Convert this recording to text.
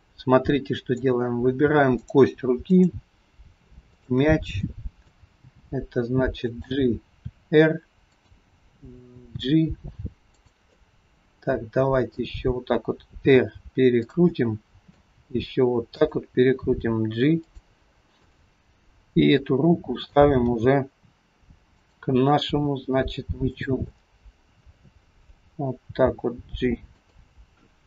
Смотрите, что делаем. Выбираем кость руки, мяч. Это значит G, R, G. Так, давайте еще вот так вот R перекрутим. Еще вот так вот перекрутим G. И эту руку ставим уже к нашему, значит, мячу. Вот так вот G.